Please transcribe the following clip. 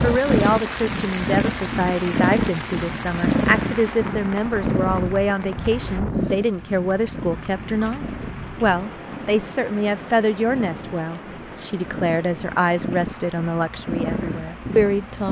For really all the Christian Endeavor societies I've been to this summer acted as if their members were all away on vacations and they didn't care whether school kept or not. Well, they certainly have feathered your nest well, she declared as her eyes rested on the luxury everywhere. Wearied Tom